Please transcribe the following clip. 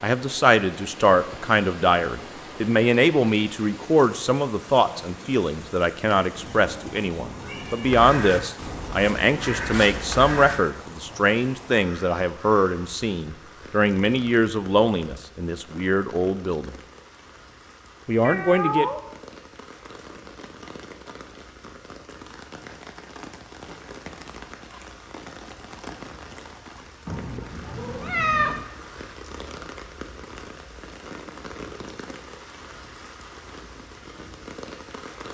I have decided to start a kind of diary. It may enable me to record some of the thoughts and feelings that I cannot express to anyone. But beyond this, I am anxious to make some record of the strange things that I have heard and seen during many years of loneliness in this weird old building. We aren't going to get...